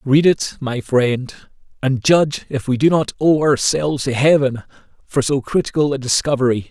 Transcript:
Read it, my friend, and judge if we do not owe ourselves to heaven for so critical a discovery.